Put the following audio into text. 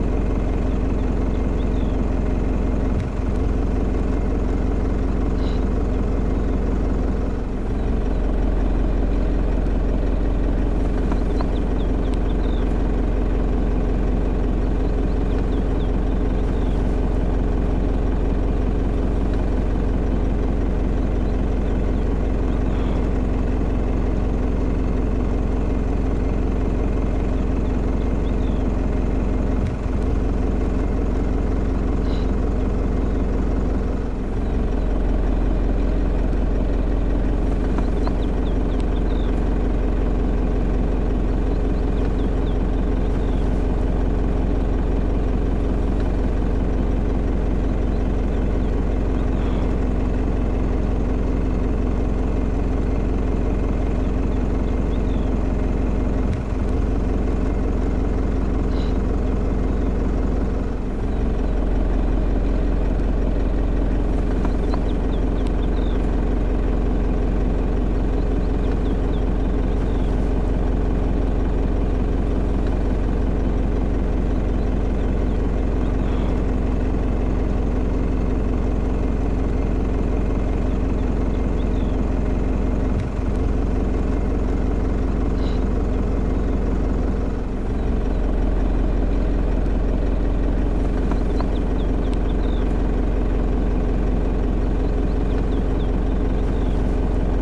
(no speech)